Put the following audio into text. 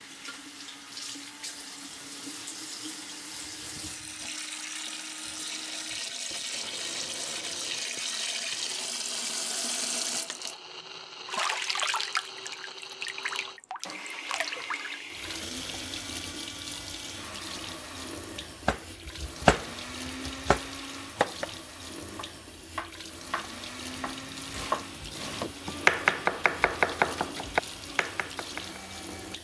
(no speech)